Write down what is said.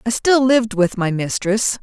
I still lived with my mistress.